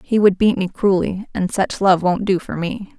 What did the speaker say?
He would beat me cruelly, and such love won't do for me.